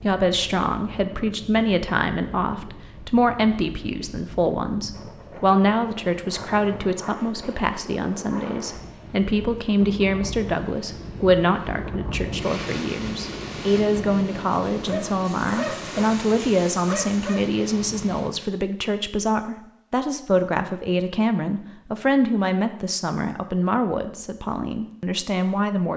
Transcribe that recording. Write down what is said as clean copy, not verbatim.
Jabez Strong had preached many a time and oft to more empty pews than full ones, while now the church was crowded to its utmost capacity on Sundays, and people came to hear Mr. Douglas, who had not darkened a church door for years. Ada is going to college, and so am I, and Aunt Olivia is on the same committee as Mrs. Knowles for the big church bazaar. That is a photograph of Ada Cameron, a friend whom I met this summer up in Marwood, said Pauline. Understand why the more